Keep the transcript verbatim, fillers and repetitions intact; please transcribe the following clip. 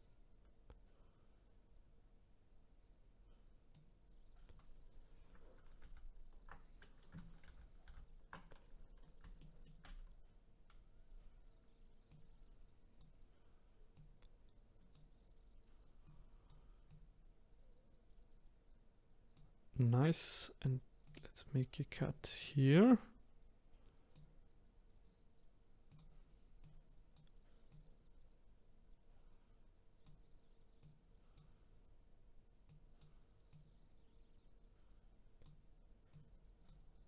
Nice, and let's make a cut here.